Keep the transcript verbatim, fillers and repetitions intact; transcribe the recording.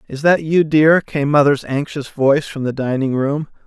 "Is that you, dear?" came Mother's anxious voice from the dining room.